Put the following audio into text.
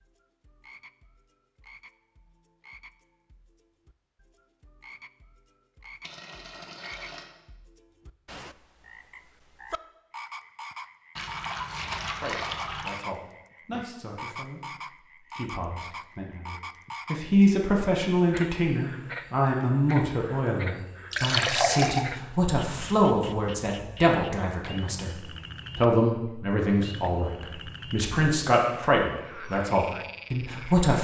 Nice talking fellow. He paused, then added, if he's a professional entertainer, I'm a motor oiler. Ah, Satan, what a flow of words that devil driver can muster. Tell them everything's all right. Miss Prince got frightened, that's all. And what a